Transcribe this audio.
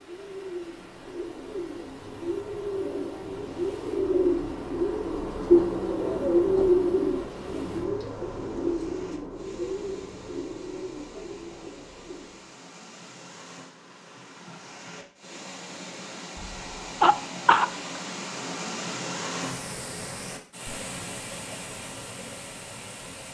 (no speech)